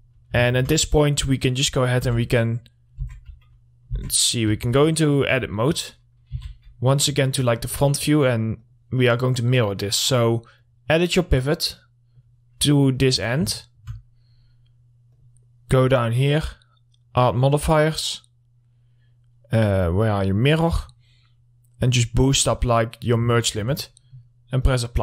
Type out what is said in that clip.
And at this point, we can just go ahead and we can, let's see, we can go into edit mode. Once again to like the front view, and we are going to mirror this. So edit your pivot to this end. Go down here, add modifiers. Where are you? Mirror. And just boost up like your merge limit. And press apply.